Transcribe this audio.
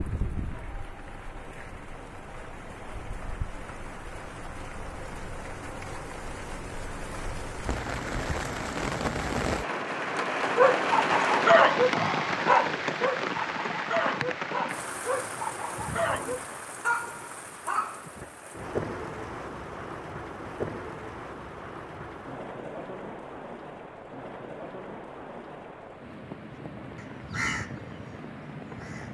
(no speech)